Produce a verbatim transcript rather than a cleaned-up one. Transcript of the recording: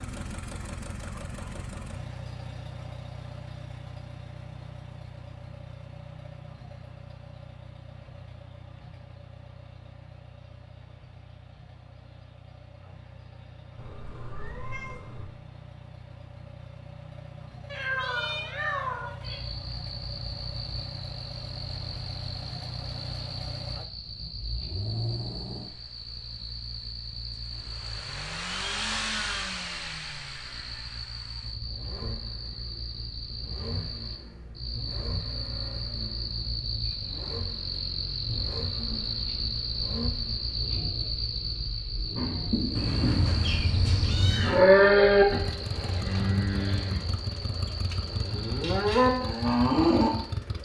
(no speech)